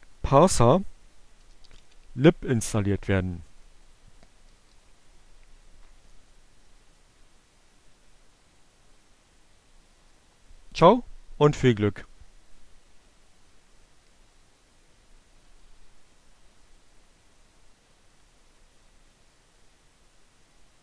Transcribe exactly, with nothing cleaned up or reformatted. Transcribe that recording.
Parser lib installiert werden. Ciao und viel Glück!